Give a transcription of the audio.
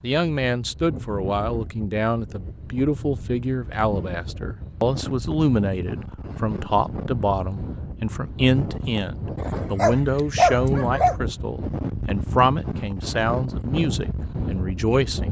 The young man stood for a while looking down at the beautiful figure of alabaster. Alice was illuminated from top to bottom and from end to end. The window shone like crystal, and from it came sounds of music and rejoicing.